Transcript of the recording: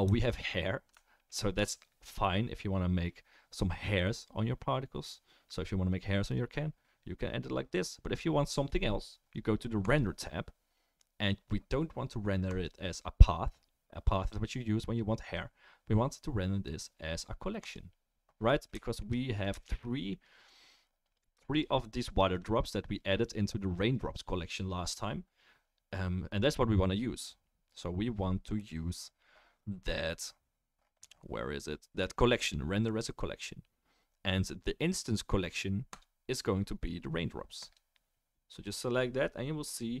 We have hair, so that's fine if you want to make some hairs on your particles. So if you want to make hairs on your can, you can end it like this. But if you want something else, you go to the render tab, and we don't want to render it as a path. A path is what you use when you want hair. We want to render this as a collection, right? Because we have three of these water drops that we added into the raindrops collection last time. And that's what we want to use. So we want to use that, where is it? That collection, render as a collection. And the instance collection is going to be the raindrops. So just select that and you will see